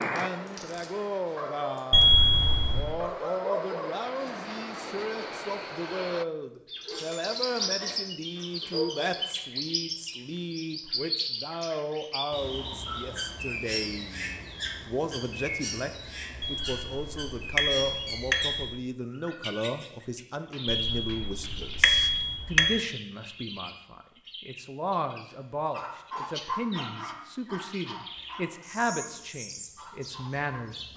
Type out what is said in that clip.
Mandragora. Or the drowsy spirits of the world shall ever medicine thee to that sweet sleep which thou art yesterday. Was of a jetty black, which was also the color, or more probably the no color, of his unimaginable whiskers. Condition must be modified, its laws abolished, its opinions superseded, its habits changed, its manners